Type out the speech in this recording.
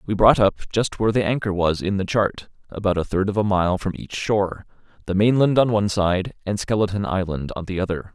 We brought up just where the anchor was in the chart, about 1/3 of a mile from each shore, the mainland on one side and Skeleton Island on the other.